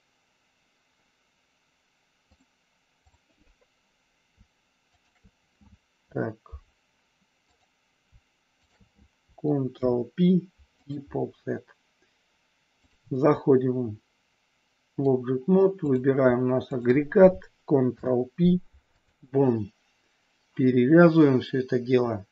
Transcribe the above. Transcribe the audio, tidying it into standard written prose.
Так. Ctrl-P и PopZ. Заходим в Object Mode, выбираем наш агрегат, Ctrl-P, Bond. Перевязываем все это дело